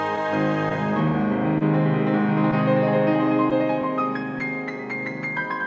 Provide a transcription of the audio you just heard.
(no speech)